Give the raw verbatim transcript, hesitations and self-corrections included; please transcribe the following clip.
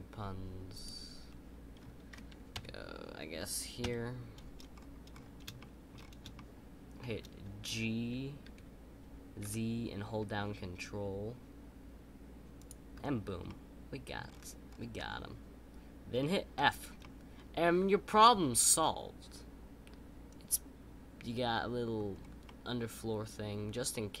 puns go, I guess, here. Hit G, Z, and hold down Control, and boom, we got we got him. Then hit F, and your problem's solved. It's you got a little underfloor thing just in case.